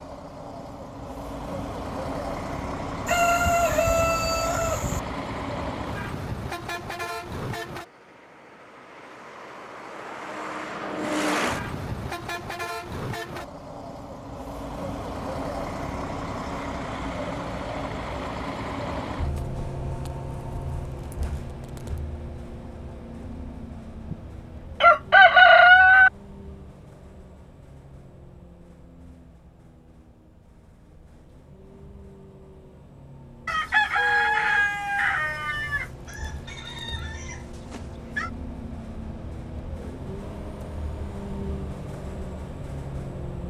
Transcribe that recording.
(no speech)